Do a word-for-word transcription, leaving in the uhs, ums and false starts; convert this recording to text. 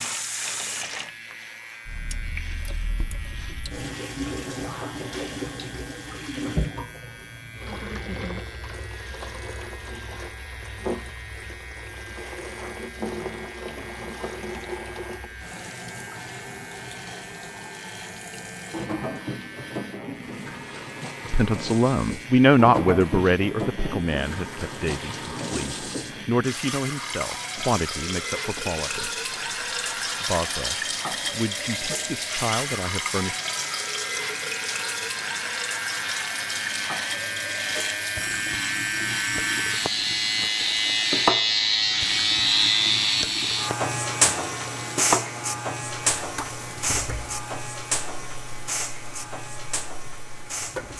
Sentence alone. We know not whether Baretti or the Pickle Man has kept Davy asleep, nor does he know himself. Quantity makes up for quality. Boswell. Would you touch this child that I have furnished?